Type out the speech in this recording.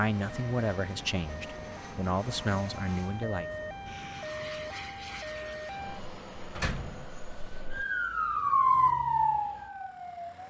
Nothing whatever has changed, when all the smells are new and delightful.